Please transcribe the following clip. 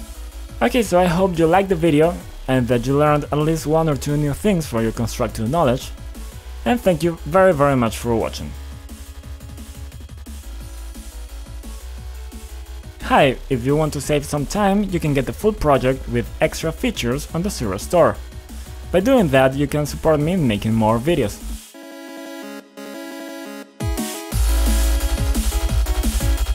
Okay, so I hope you liked the video and that you learned at least 1 or 2 new things for your constructive knowledge, and thank you very much for watching. Hi, if you want to save some time, you can get the full project with extra features on the Zero Store. By doing that, you can support me in making more videos.